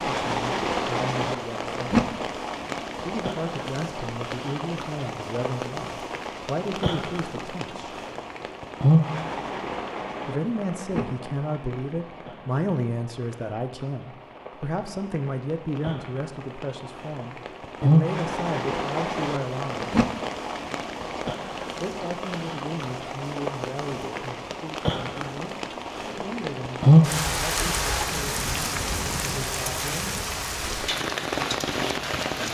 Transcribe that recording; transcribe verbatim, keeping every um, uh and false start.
It was hard to grasp him with the eager hand rubbing it off. Why did he refuse to touch? Huh? If any man say he cannot believe it, my only answer is that I can. Perhaps something might yet be done to rescue the precious form, and lay it aside with all true our lives. This argument of wings can be valuable and speak to continue. I wonder then, huh?